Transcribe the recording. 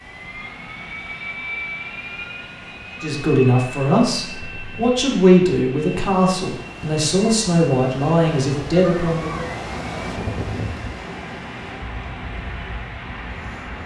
Which is good enough for us. What should we do with a castle? And they saw Snow White lying as if dead upon the ground.